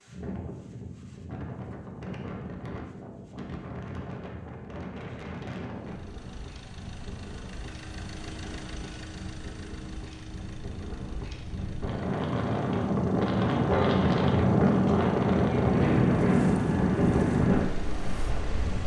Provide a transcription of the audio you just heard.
(no speech)